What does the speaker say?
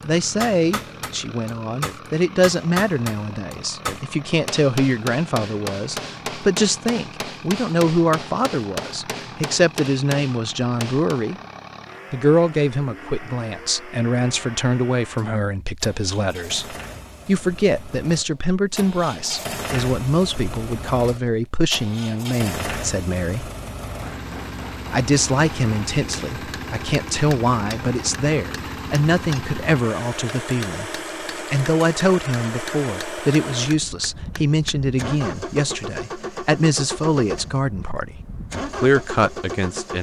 They say," she went on, "that it doesn't matter nowadays if you can't tell who your grandfather was. But just think, we don't know who our father was, except that his name was John Brewery." The girl gave him a quick glance, and Ransford turned away from her and picked up his letters. "You forget that Mr. Pemberton Bryce is what most people would call a very pushing young man," said Mary. "I dislike him intensely. I can't tell why, but it's there, and nothing could ever alter the feeling. And though I told him before that it was useless, he mentioned it again yesterday at Mrs. Folliot's garden party." Clear cut against an